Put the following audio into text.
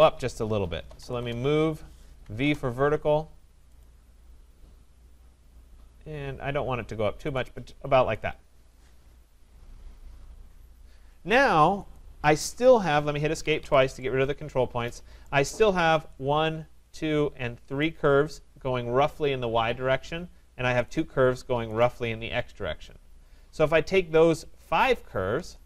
up just a little bit. So let me move V for vertical. And I don't want it to go up too much, but about like that. Now, I still have, let me hit escape twice to get rid of the control points. I still have 1, 2, and 3 curves going roughly in the y direction, and I have 2 curves going roughly in the x direction. So if I take those 5 curves,